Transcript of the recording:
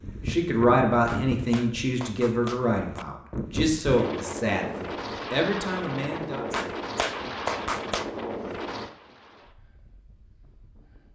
She could write about anything he'd choose to give her to write about, just so it was sad for her. Every time a man got sick.